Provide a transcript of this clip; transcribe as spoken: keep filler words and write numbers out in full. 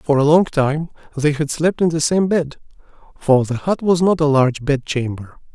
For a long time, they had slept in the same bed, for the hut was not a large bedchamber.